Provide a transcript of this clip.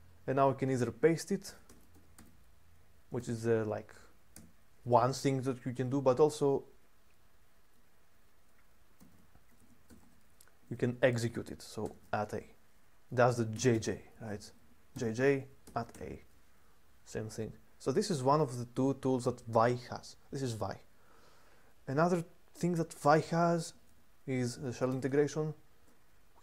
And now we can either paste it, which is like one thing that you can do, but also you can execute it. So at A, that's the JJ, right? JJ at A, same thing. So this is one of the two tools that Vi has. This is Vi. Another thing that Vi has is the shell integration.